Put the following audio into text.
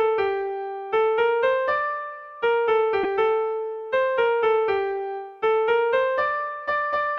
(no speech)